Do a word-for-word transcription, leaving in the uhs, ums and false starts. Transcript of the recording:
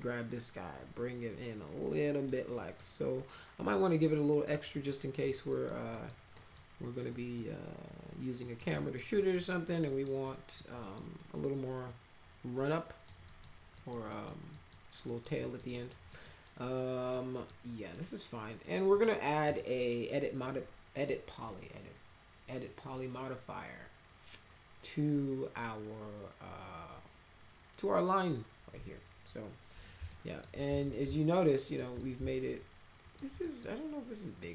grab this guy, bring it in a little bit like so. I might want to give it a little extra just in case we're uh, we're going to be uh, using a camera to shoot it or something, and we want um, a little more run up or um, just a little tail at the end. Um, yeah, this is fine, and we're gonna add a edit mod edit poly edit edit poly modifier to our uh, to our line right here. So yeah, and as you notice, you know, we've made it. This is, I don't know if this is big